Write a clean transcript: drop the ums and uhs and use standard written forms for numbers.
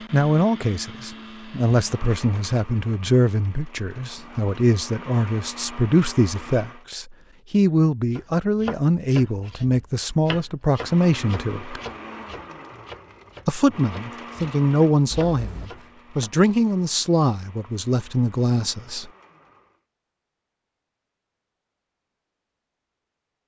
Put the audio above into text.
Now, in all cases, unless the person has happened to observe in pictures how it is that artists produce these effects, he will be utterly unable to make the smallest approximation to it. A footman, thinking no one saw him, was drinking on the sly what was left in the glasses.